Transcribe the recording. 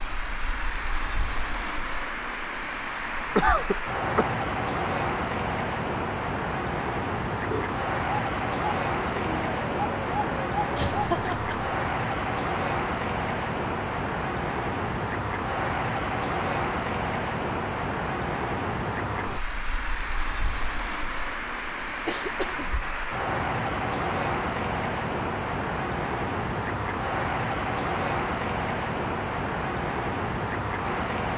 (no speech)